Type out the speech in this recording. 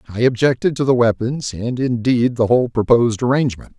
I objected to the weapons and, indeed, the whole proposed arrangement.